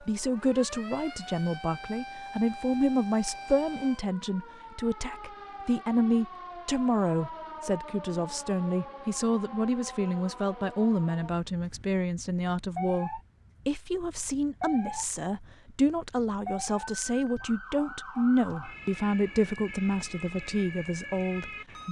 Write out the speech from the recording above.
Be so good as to ride to General Barclay and inform him of my firm intention to attack the enemy tomorrow, said Kutuzov sternly. He saw that what he was feeling was felt by all the men about him experienced in the art of war. If you have seen amiss, sir, do not allow yourself to say what you don't know. He found it difficult to master the fatigue of his old